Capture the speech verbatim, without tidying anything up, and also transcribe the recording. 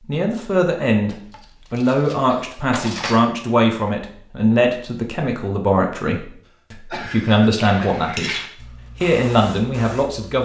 Near the further end, a low arched passage branched away from it and led to the chemical laboratory, if you can understand what that is. Here in London we have lots of government